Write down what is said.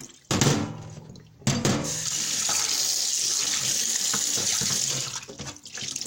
(no speech)